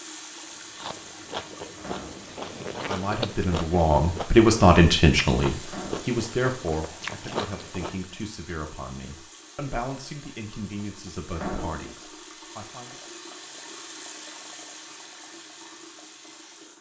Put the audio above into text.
I might have been in the wrong, but it was not intentionally. He was therefore, I could not help thinking, too severe upon me. Unbalancing the inconveniences of both parties, I find it